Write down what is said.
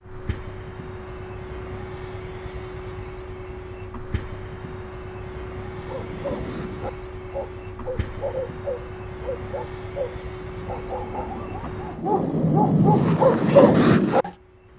(no speech)